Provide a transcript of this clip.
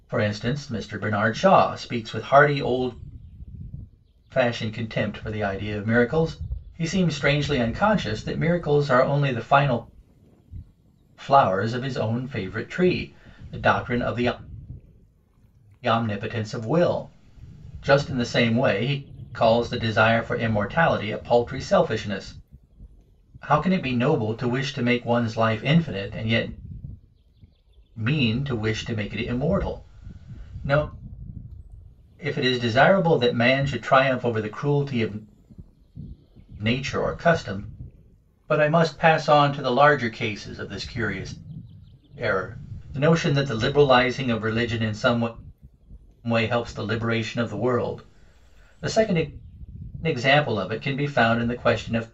For instance, Mr. Bernard Shaw speaks with hearty old-fashioned contempt for the idea of miracles. He seems strangely unconscious that miracles are only the final flowers of his own favourite tree, the doctrine of the omnipotence of will. Just in the same way, he calls the desire for immortality a paltry selfishness. How can it be noble to wish to make one's life infinite, and yet mean to wish to make it immortal? No, if it is desirable that man should triumph over the cruelty of nature or custom, but I must pass on to the larger cases of this curious error. The notion that the liberalizing of religion in some way helps the liberation of the world. The second example of it can be found in the question of